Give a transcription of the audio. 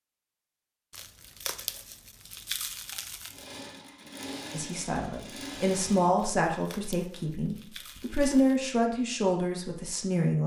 As he styled it, in a small satchel for safekeeping, the prisoner shrugged his shoulders with a sneering